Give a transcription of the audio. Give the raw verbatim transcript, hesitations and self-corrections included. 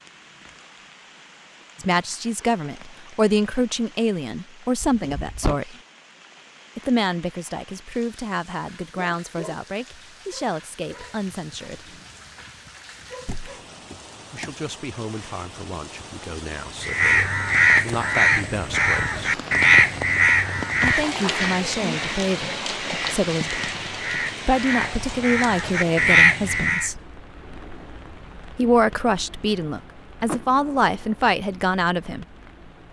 His Majesty's government, or the encroaching alien, or something of that sort. If the man Bickersdyke is proved to have had good grounds for his outbreak, he shall escape uncensured. We shall just be home in time for lunch if we go now, sir. Will not that be best, please? I thank you for my share of the favour, said Elizabeth, but I do not particularly like your way of getting husbands. He wore a crushed, beaten look, as if all the life and fight had gone out of him.